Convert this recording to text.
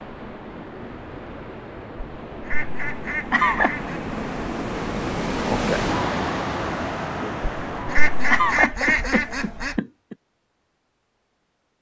Ok.